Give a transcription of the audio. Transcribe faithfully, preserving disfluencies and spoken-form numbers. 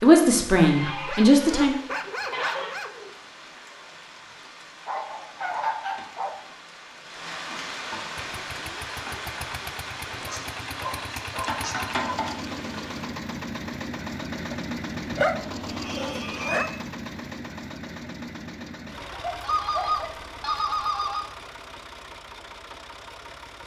It was the spring, and just the time...